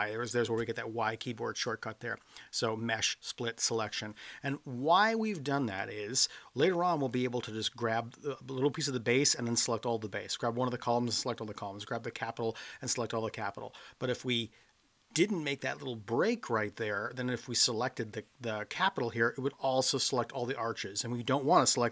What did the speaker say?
There's where we get that Y keyboard shortcut there. So mesh, split, selection. And why we've done that is later on we'll be able to just grab a little piece of the base and then select all the base. Grab one of the columns and select all the columns. Grab the capital and select all the capital. But if we didn't make that little break right there, then if we selected the capital here, it would also select all the arches. And we don't want to select